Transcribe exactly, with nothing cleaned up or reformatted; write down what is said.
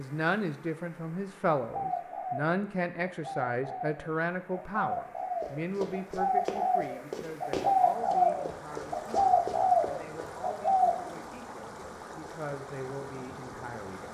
None is different from his fellows. None can exercise a tyrannical power. Men will be perfectly free because they will all be entirely equal. And they will all be perfectly equal because they will be entirely equal.